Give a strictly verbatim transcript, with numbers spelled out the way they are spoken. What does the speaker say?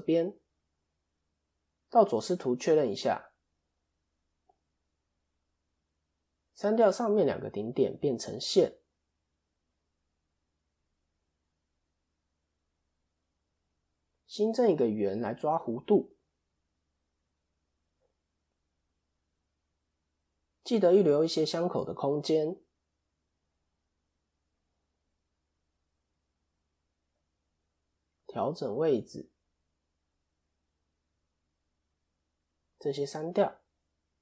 边到左视图确认一下，删掉上面两个顶点变成线，新增一个圆来抓弧度，记得预留一些相口的空间。调整位置，这些删掉。